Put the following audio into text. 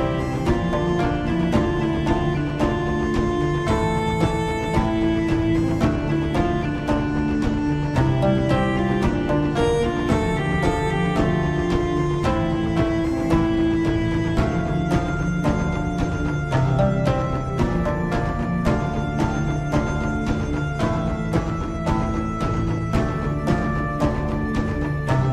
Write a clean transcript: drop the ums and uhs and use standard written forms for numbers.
(no speech)